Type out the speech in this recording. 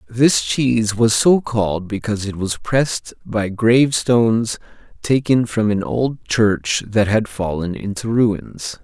This cheese was so called because it was pressed by gravestones taken from an old church that had fallen into ruins.